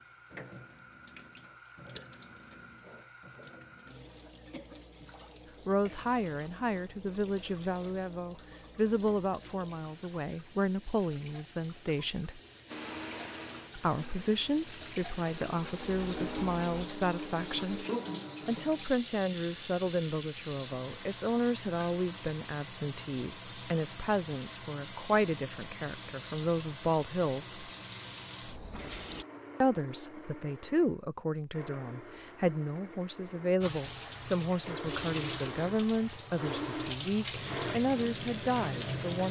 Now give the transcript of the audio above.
rose higher and higher to the village of Valjevo, visible about 4 miles away, where Napoleon was then stationed. "Our position?" replied the officer with a smile of satisfaction. Until Prince Andrew settled in Bogucharovo, its owners had always been absentees, and its peasants were quite a different character from those of Bald Hills. Others, but they too, according to Dron, had no horses available. Some horses were carted to the government, others were too weak, and others had died for want